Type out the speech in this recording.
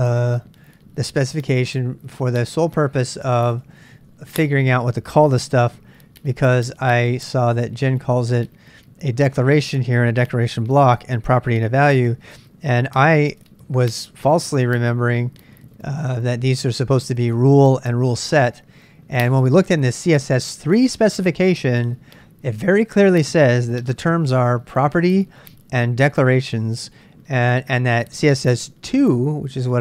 the specification for the sole purpose of figuring out what to call this stuff, because I saw that Jen calls it a declaration here in a declaration block and property and a value, and I was falsely remembering that these are supposed to be rule and rule set. And when we looked in this CSS3 specification, it very clearly says that the terms are property and declarations, and that CSS2, which is what